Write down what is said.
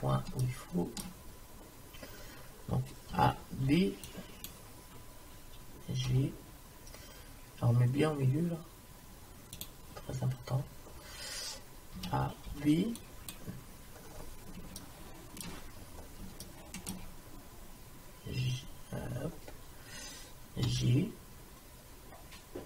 point où il faut. Donc A, B, G. Alors on met bien au milieu là. Très important. A, B. G,